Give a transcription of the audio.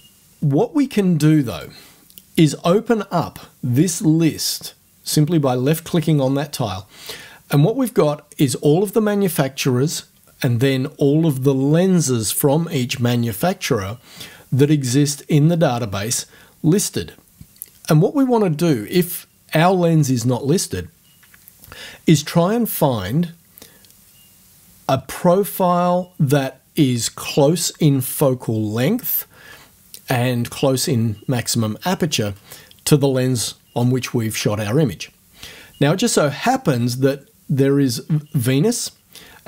What we can do though is open up this list simply by left-clicking on that tile. And what we've got is all of the manufacturers and then all of the lenses from each manufacturer that exist in the database listed. And what we want to do, if our lens is not listed, is try and find a profile that is close in focal length and close in maximum aperture to the lens on which we've shot our image. Now, it just so happens that there is Venus